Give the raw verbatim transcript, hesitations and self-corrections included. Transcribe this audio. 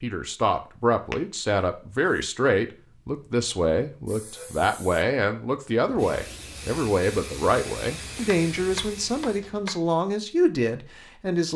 Peter stopped abruptly, sat up very straight, looked this way, looked that way, and looked the other way. Every way but the right way. Danger is when somebody comes along as you did, and is